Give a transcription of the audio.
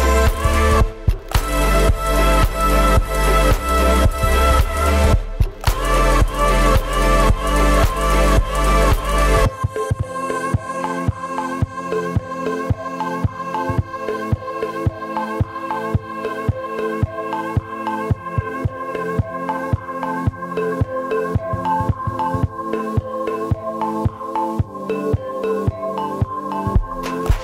(no speech)